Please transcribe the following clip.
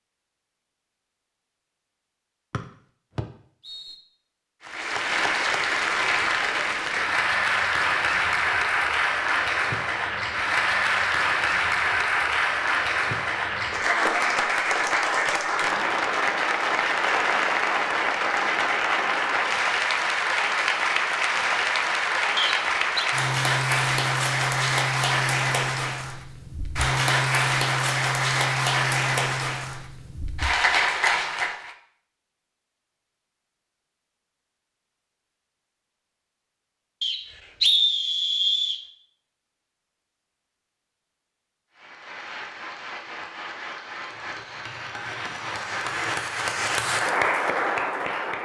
(no speech)